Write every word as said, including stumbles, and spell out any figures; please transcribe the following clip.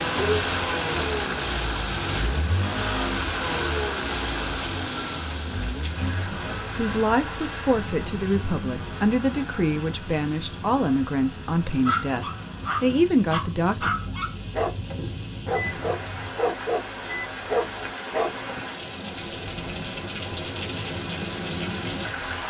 His life was forfeit to the Republic under the decree which banished all emigrants on pain of death. They even got the doctor.